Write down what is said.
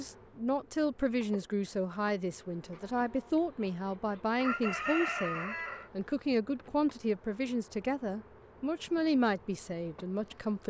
not till provisions grew so high this winter that I bethought me how by buying things wholesale and cooking a good quantity of provisions together, much money might be saved and much comfort